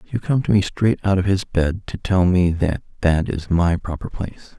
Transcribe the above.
You come to me straight out of his bed to tell me that that is my proper place.